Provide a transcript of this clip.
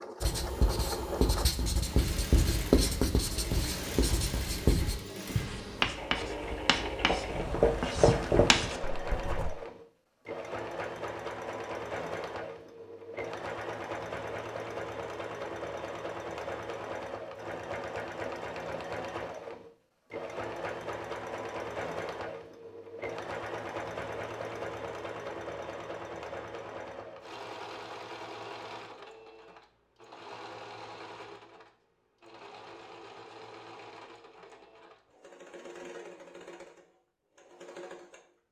(no speech)